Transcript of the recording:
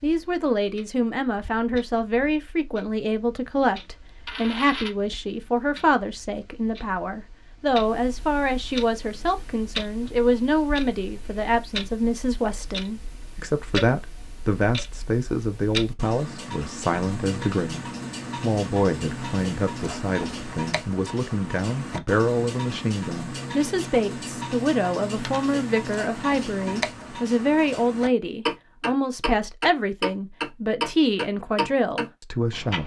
These were the ladies whom Emma found herself very frequently able to collect, and happy was she, for her father's sake, in the power, though, as far as she was herself concerned, it was no remedy for the absence of Mrs. Weston. Except for that, the vast spaces of the old palace were silent as the grave. A small boy had climbed up the side of the thing and was looking down the barrel of a machine gun. Mrs. Bates, the widow of a former vicar of Highbury, was a very old lady, almost past everything but tea and quadrille. To a shop